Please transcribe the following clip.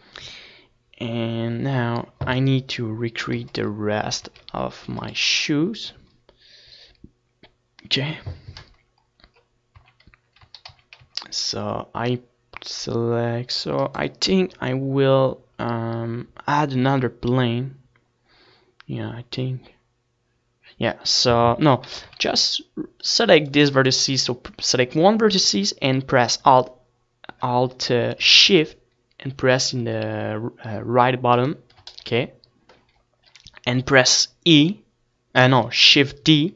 And now I need to recreate the rest of my shoes. Okay, so I select, so I think I will add another plane. Yeah, I think, yeah, so no, just select this vertices, so select one vertices and press Alt Shift and press in the right bottom, okay, and press Shift D